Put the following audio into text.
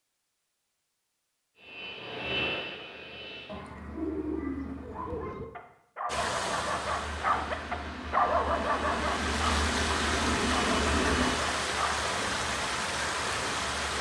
(no speech)